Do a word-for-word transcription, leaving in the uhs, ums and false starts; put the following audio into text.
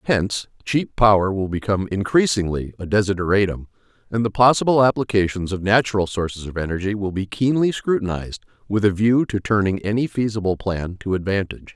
Hence, cheap power will become increasingly a desideratum, and the possible applications of natural sources of energy will be keenly scrutinized with a view to turning any feasible plan to advantage.